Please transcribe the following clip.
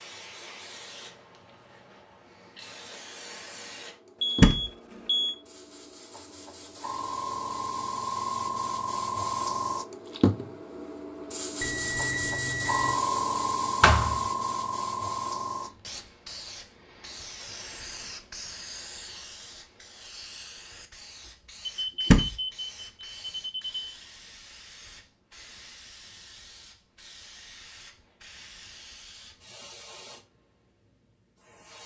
(no speech)